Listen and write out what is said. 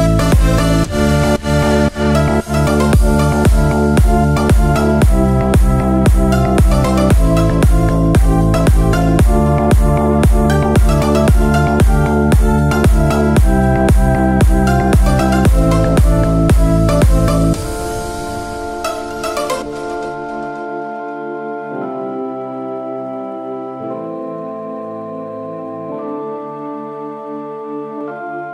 (no speech)